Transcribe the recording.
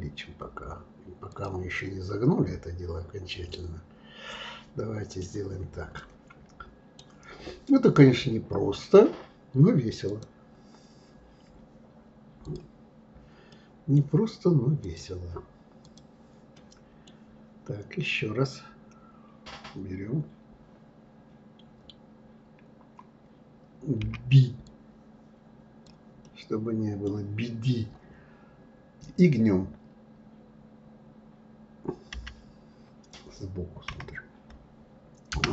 увеличим пока. И пока мы еще не загнули это дело окончательно. Давайте сделаем так. Это, конечно, не просто, но весело. Не просто, но весело. Так, еще раз берем. Би. Чтобы не было биди. И гнем. Сбоку смотрим.